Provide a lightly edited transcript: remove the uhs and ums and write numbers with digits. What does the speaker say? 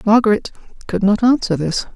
Margaret could not answer this.